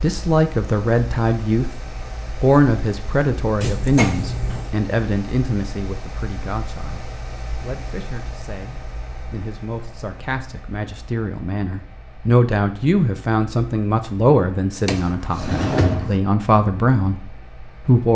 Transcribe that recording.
Dislike of the red-tide youth, born of his predatory opinions and evident intimacy with the pretty godchild, led Fisher to say, in his most sarcastic, magisterial manner, "No doubt you have found something much lower than sitting on a top hat, laying on Father Brown, who bore